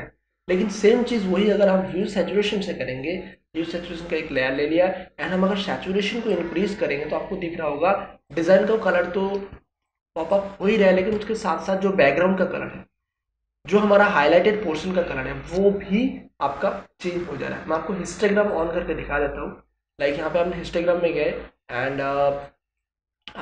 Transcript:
लेकिन सेम चीज़ वही अगर हम ह्यू सैचुरेशन से करेंगे, ह्यू सैचुरेशन का एक लेयर ले लिया एंड हम अगर सैचुरेशन को इंक्रीज करेंगे तो आपको दिख रहा होगा डिज़ाइन का कलर तो पॉपअप हो ही रहा है, लेकिन उसके साथ साथ जो बैकग्राउंड का कलर है, जो हमारा हाईलाइटेड पोर्शन का कलर है, वो भी आपका चेंज हो जा रहा है। मैं आपको हिस्टोग्राम ऑन करके दिखा देता हूँ। लाइक यहाँ पे हम हिस्टोग्राम में गए एंड